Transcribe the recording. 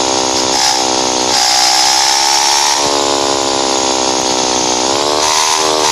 (no speech)